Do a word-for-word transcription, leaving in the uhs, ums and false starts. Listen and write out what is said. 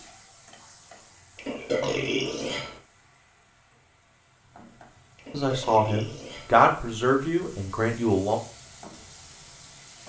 As I saw him, God preserve you and grant you a long